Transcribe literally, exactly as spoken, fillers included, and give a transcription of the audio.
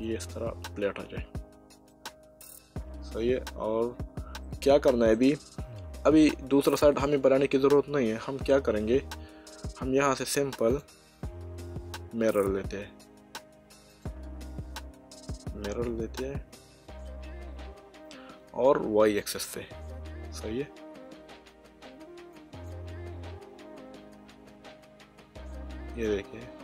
ये इस तरह प्लेट हो जाए। सही है। और क्या करना है अभी अभी दूसरा साइड हमें बनाने की ज़रूरत नहीं है। हम क्या करेंगे, हम यहाँ से सिंपल मिरर लेते हैं, मिरर लेते हैं और वाई एक्सेस से। सही है। ये देखिए